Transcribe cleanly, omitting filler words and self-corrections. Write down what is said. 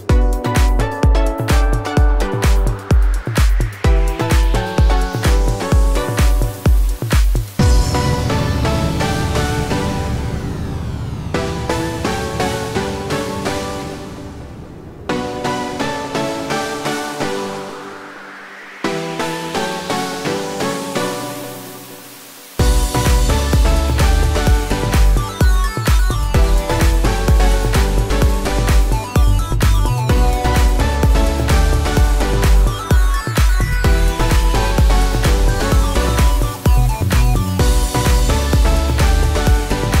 (no speech)